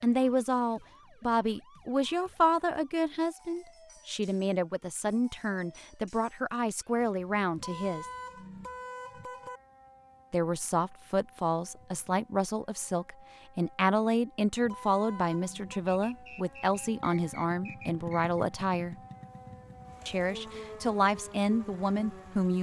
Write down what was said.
And they was all, "Bobby, was your father a good husband?" she demanded with a sudden turn that brought her eyes squarely round to his. There were soft footfalls, a slight rustle of silk, and Adelaide entered, followed by Mr. Travilla, with Elsie on his arm in bridal attire. Cherish till life's end the woman whom you